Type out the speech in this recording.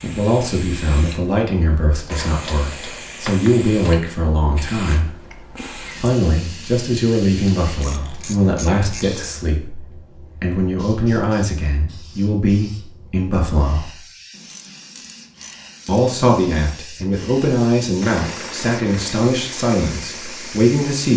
It will also be found that the light in your berth does not work, so you will be awake for a long time. Finally, just as you are leaving Buffalo, you will at last get to sleep, and when you open your eyes again, you will be in Buffalo. All saw the act, and with open eyes and mouth sat in astonished silence, waiting to see